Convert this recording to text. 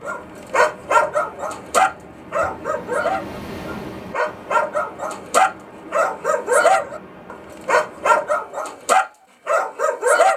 (no speech)